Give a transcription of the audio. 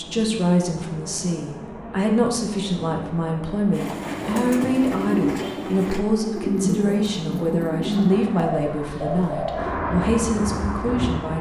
Just rising from the sea, I had not sufficient light for my employment, and I remained idle in a pause of consideration of whether I should leave my labour for the night, or hasten its conclusion by